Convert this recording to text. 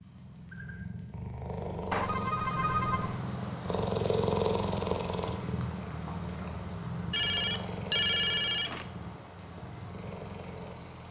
(no speech)